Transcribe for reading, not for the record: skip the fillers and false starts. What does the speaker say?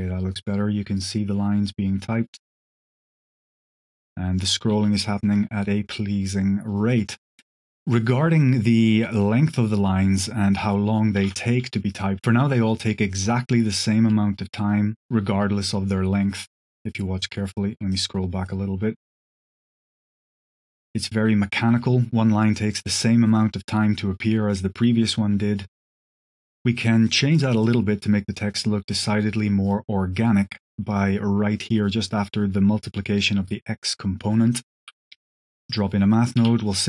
That looks better. You can see the lines being typed, and the scrolling is happening at a pleasing rate. Regarding the length of the lines and how long they take to be typed, for now they all take exactly the same amount of time regardless of their length. If you watch carefully, let me scroll back a little bit. It's very mechanical. One line takes the same amount of time to appear as the previous one did. We can change that a little bit to make the text look decidedly more organic by right here, just after the multiplication of the x component. Drop in a math node, we'll say